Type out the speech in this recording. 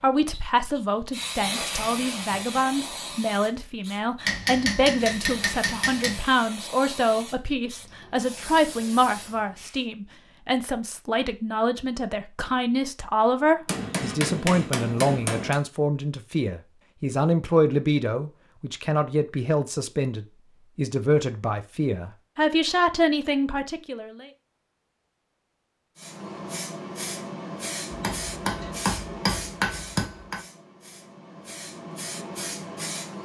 Are we to pass a vote of thanks to all these vagabonds, male and female, and beg them to accept £100 or so apiece as a trifling mark of our esteem, and some slight acknowledgement of their kindness to Oliver? His disappointment and longing are transformed into fear. His unemployed libido, which cannot yet be held suspended, is diverted by fear. Have you shot anything particularly?